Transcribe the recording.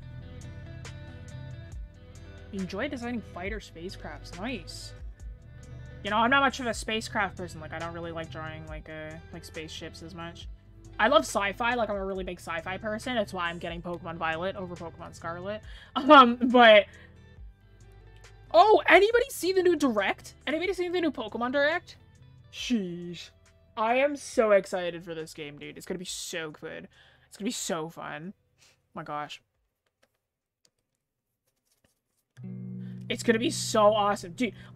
Enjoy designing fighter spacecrafts. Nice. You know, I'm not much of a spacecraft person. Like, I don't really like drawing, like spaceships as much. I love sci-fi. Like, I'm a really big sci-fi person. That's why I'm getting Pokemon Violet over Pokemon Scarlet. But... Oh, anybody see the new Direct? Anybody see the new Pokemon Direct? Sheesh. I am so excited for this game, dude. It's gonna be so good. It's gonna be so fun. Oh my gosh. It's gonna be so awesome. Dude,